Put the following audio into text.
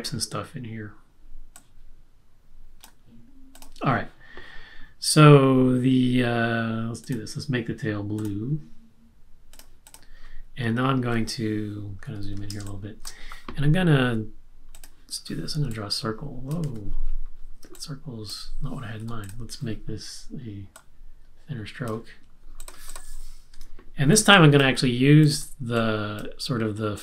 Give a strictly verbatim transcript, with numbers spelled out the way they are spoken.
and stuff in here. All right, so the uh, let's do this. Let's make the tail blue, and now I'm going to kind of zoom in here a little bit, and I'm gonna let's do this. I'm gonna draw a circle. Whoa, that circle's not what I had in mind. Let's make this a thinner stroke. And this time I'm going to actually use the sort of the